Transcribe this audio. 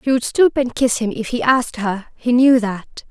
She would stoop and kiss him if he asked her, he knew that.